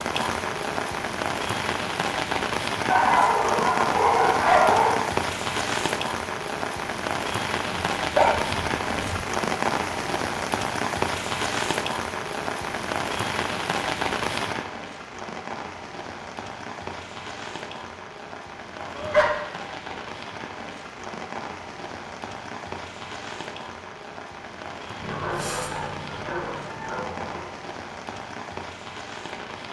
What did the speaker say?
(no speech)